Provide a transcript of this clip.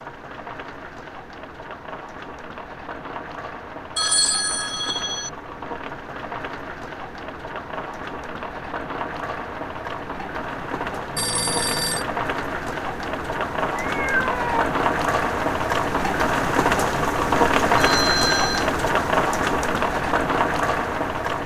(no speech)